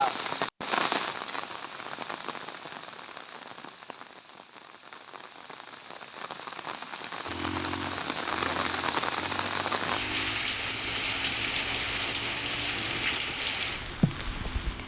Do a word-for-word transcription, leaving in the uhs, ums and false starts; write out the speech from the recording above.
(no speech)